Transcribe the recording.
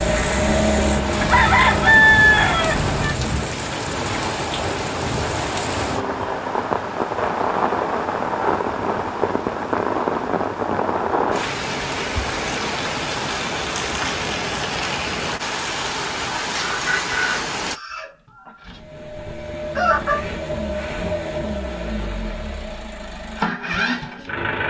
(no speech)